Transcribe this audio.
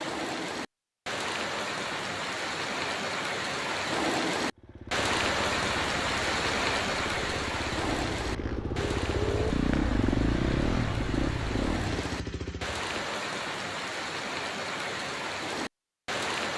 (no speech)